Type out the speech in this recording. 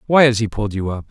Why has he pulled you up?